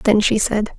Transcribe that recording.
Then she said,